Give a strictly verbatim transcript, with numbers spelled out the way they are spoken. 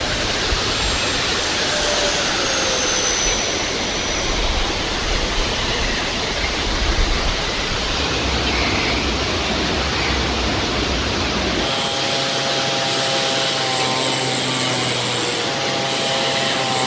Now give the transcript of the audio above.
(no speech)